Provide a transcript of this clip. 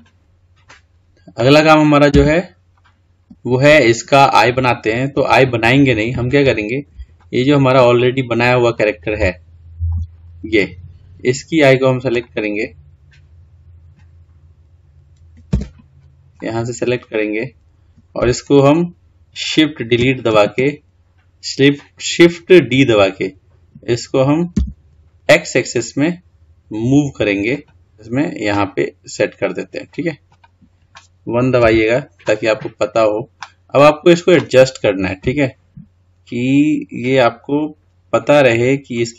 अगला काम हमारा जो है वो है इसका आई बनाते हैं। तो आई बनाएंगे नहीं, हम क्या करेंगे, ये जो हमारा ऑलरेडी बनाया हुआ कैरेक्टर है ये, इसकी आई को हम सेलेक्ट करेंगे, यहां से सेलेक्ट करेंगे और इसको हम शिफ्ट डिलीट दबा के, शिफ्ट डी दबा के इसको हम एक्स एक्सिस में मूव करेंगे, इसमें यहाँ पे सेट कर देते हैं। ठीक है, 1 दबाइएगा ताकि आपको पता हो। अब आपको इसको एडजस्ट करना है, ठीक है, कि ये आपको पता रहे कि इसकी